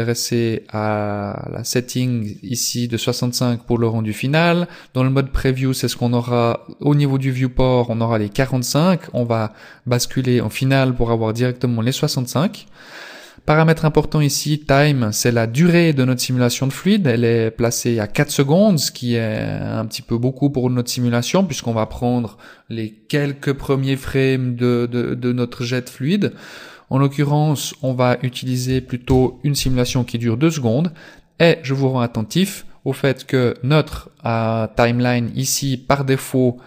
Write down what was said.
s'intéresser à la setting ici de 65 pour le rendu final. Dans le mode preview, c'est ce qu'on aura au niveau du viewport, on aura les 45. On va basculer en final pour avoir directement les 65. Paramètre important ici, time, c'est la durée de notre simulation de fluide. Elle est placée à 4 secondes, ce qui est un petit peu beaucoup pour notre simulation, puisqu'on va prendre les quelques premiers frames de notre jet fluide. En l'occurrence, on va utiliser plutôt une simulation qui dure 2 secondes. Et je vous rends attentif au fait que notre timeline ici, par défaut,